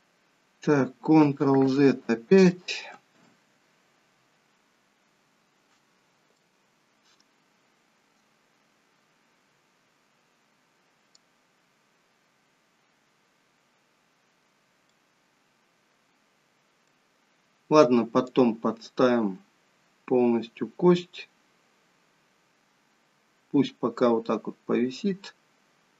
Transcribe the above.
Так, Ctrl-Z опять. Ладно, потом подставим полностью кость. Пусть пока вот так вот повисит.